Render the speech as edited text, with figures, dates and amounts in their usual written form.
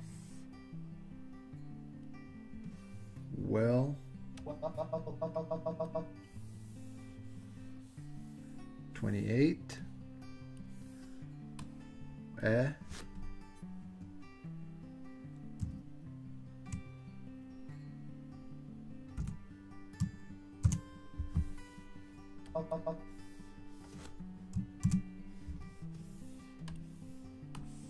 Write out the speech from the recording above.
Well, 28.